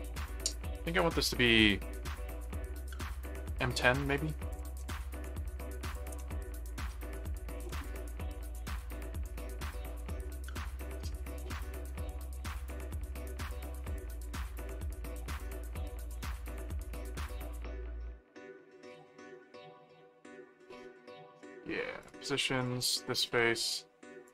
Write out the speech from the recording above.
I think I want this to be M10, maybe? Yeah, positions, this face.